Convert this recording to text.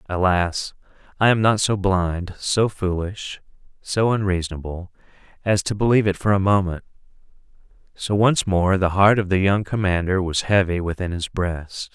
Alas, I am not so blind, so foolish, so unreasonable, as to believe it for a moment. So once more the heart of the young commander was heavy within his breast.